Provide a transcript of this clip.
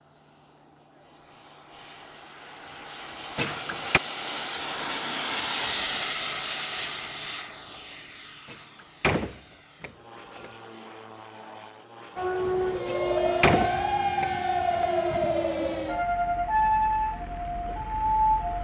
(no speech)